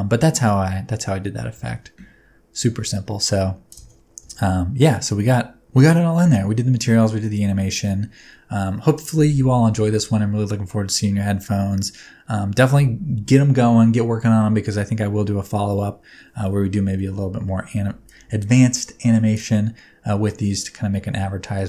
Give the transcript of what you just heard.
But that's how I did that effect. Super simple. So yeah, so we got it all in there. We did the materials, we did the animation. Hopefully you all enjoy this one. I'm really looking forward to seeing your headphones. Definitely get them going, get working on them, because I think I will do a follow-up where we do maybe a little bit more advanced animation with these to kind of make an advertisement